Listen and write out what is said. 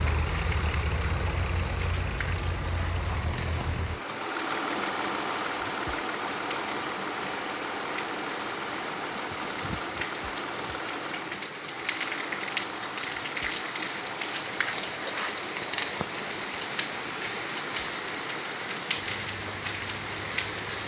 (no speech)